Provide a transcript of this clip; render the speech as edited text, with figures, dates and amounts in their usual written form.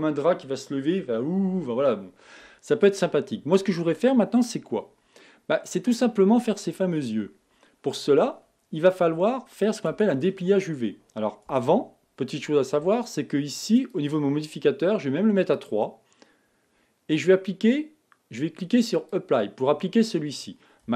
un drap qui va se lever, voilà, bon. Ça peut être sympathique. Moi, ce que je voudrais faire maintenant, c'est quoi? C'est tout simplement faire ces fameux yeux. Pour cela, il va falloir faire ce qu'on appelle un dépliage UV. Alors avant, petite chose à savoir, c'est que ici, au niveau de mon modificateur, je vais même le mettre à 3. Et je vais cliquer sur Apply pour appliquer celui-ci.